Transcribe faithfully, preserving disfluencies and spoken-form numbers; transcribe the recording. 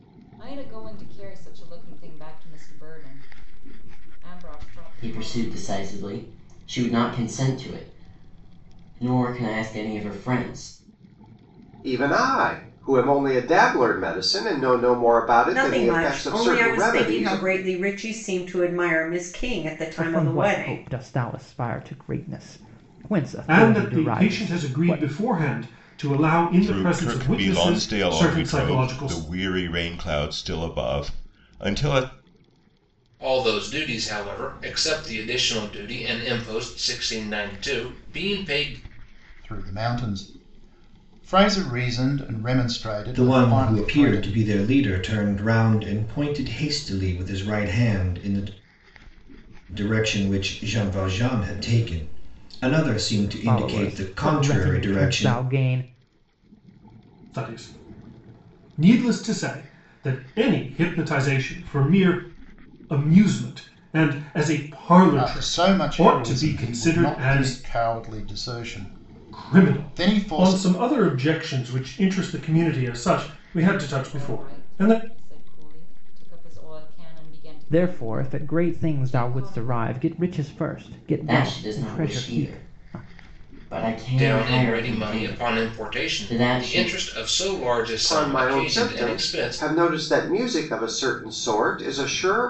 I ain't a-going to carry such a looking thing back to Mister Burden. Ambrosch dropped He pursued decisively. She would not consent to it. Nor can I ask any of her friends. Even I, who am only a dabbler in medicine and know no more about it Nothing than the much. effects of only certain remedies. Only I was thinking how greatly Richie seemed to admire Miss King at the time of the wedding. From what hope dost thou aspire to greatness? Whence and that the patient has agreed what? beforehand to allow in Through the presence of witnesses certain psychological... the weary rain clouds still above, until it... All those duties, however, except the additional duty and impost sixteen ninety-two, being paid... through the mountains. Fraser reasoned and remonstrated... The one who appeared to be their leader turned round and pointed hastily with his right hand in the direction which Jean Valjean had taken. Another seemed to indicate the contrary direction. Thou gain. Studies. Needless to say that any hypnotization for mere amusement and as a parlor trick so much ought to be considered as cowardly desertion. Criminal. Then he forced... On some other objections which interest the community as such, we had to touch before. And that... Therefore, if at great things thou wouldst arrive, get riches first, get wealth, and treasure keep. But I can't down in ready money upon importation, the interest of so large a sum occasioned an expense. Have noticed that music of a certain sort is a sure